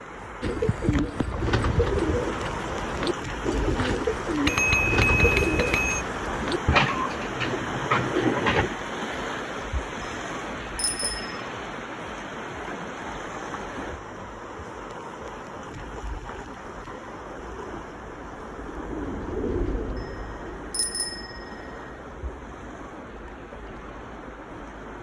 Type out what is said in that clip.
(no speech)